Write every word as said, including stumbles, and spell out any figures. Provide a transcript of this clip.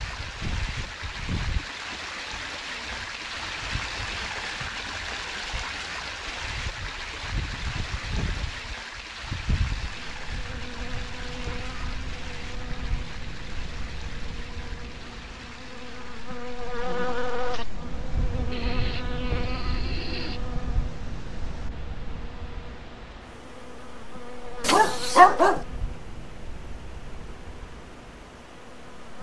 Oh, oh.